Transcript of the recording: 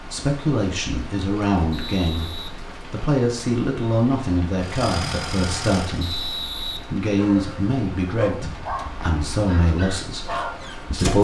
Speculation is a round game. The players see little or nothing of their cards at first starting. Gains may be great, and so may losses.